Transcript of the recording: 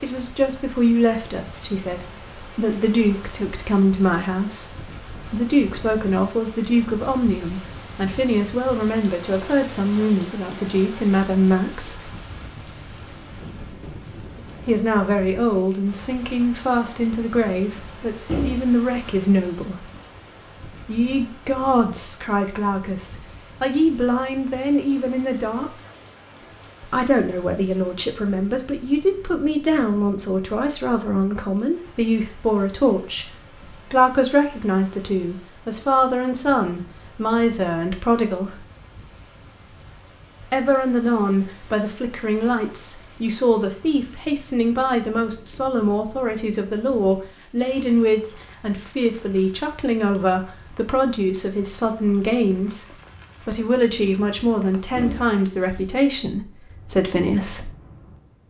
"It was just before you left us," she said, "that the Duke took to coming to my house." The Duke spoken of was the Duke of Omnium, and Phineas well remembered to have heard some rumours about the Duke and Madame Max. "He is now very old and sinking fast into the grave, but even the wreck is noble." "Ye gods!" cried Glaucus, "are ye blind then, even in the dark?" "I don't know whether your lordship remembers, but you did put me down once or twice rather uncommon." The youth bore a torch. Glaucus recognised the two as father and son, miser and prodigal. Ever and anon, by the flickering lights, you saw the thief hastening by the most solemn authorities of the law, laden with, and fearfully chuckling over, the produce of his sudden gains. "But he will achieve much more than 10 times the reputation," said Phineas.